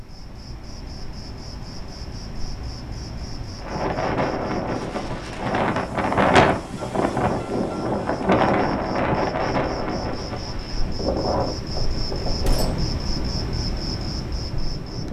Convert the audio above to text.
(no speech)